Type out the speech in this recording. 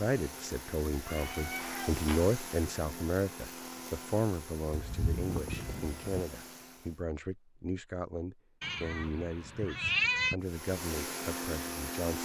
"Decided," said Colleen promptly, "into North and South America. The former belongs to the English in Canada, New Brunswick, New Scotland, and the United States, under the government of President Johnson.